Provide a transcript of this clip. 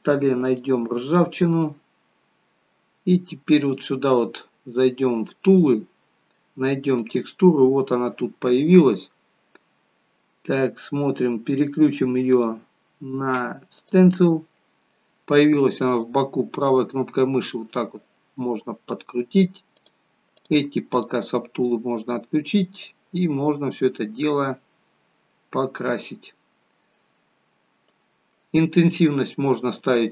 столе найдем ржавчину. И теперь вот сюда вот зайдем в тулы. Найдем текстуру. Вот она тут появилась. Так, смотрим. Переключим ее на стенсил. Появилась она в боку. Правой кнопкой мыши вот так вот можно подкрутить. Эти пока сабтулы можно отключить. И можно все это дело покрасить. Интенсивность можно ставить